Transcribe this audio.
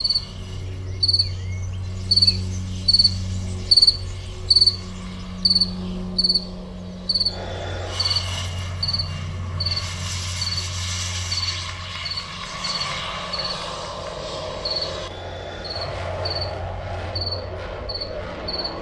(no speech)